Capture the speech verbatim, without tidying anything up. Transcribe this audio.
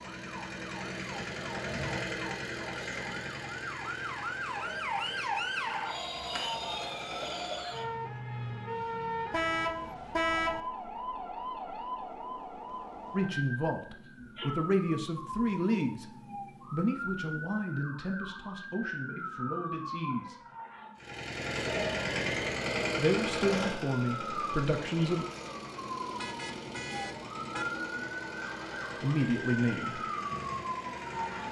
Reaching vault, with a radius of three leagues, beneath which a wide and tempest-tossed ocean may flow at its ease. There stood before me productions of immediately named.